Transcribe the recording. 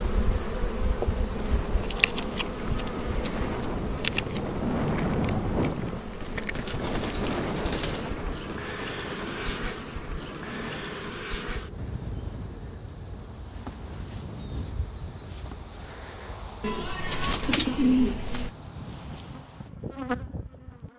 (no speech)